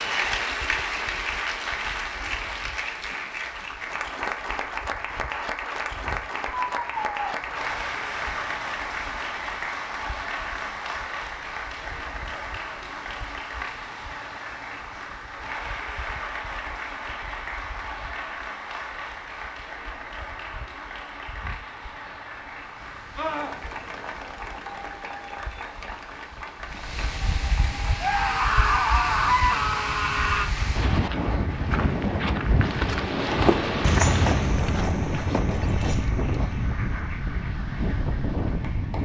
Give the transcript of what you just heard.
(no speech)